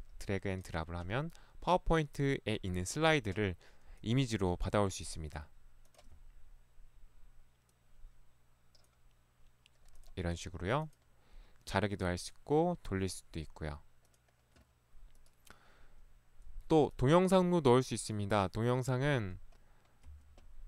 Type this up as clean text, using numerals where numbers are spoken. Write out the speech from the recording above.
드래그 앤 드랍을 하면 파워포인트에 있는 슬라이드를 이미지로 받아올 수 있습니다. 이런 식으로요. 자르기도 할 수 있고 돌릴 수도 있고요. 또 동영상도 넣을 수 있습니다. 동영상은